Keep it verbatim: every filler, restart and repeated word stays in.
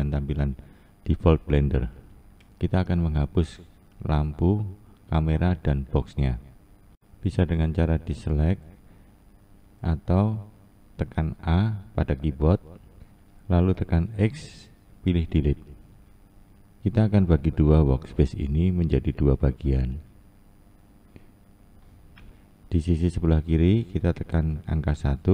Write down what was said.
tampilan default Blender. Kita akan menghapus lampu, kamera, dan boxnya. Bisa dengan cara diselect atau tekan A pada keyboard, lalu tekan X, pilih delete. Kita akan bagi dua workspace ini menjadi dua bagian. Di sisi sebelah kiri kita tekan angka satu,